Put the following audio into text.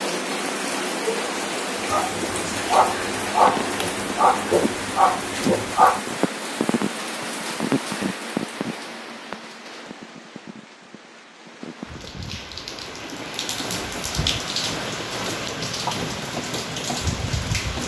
(no speech)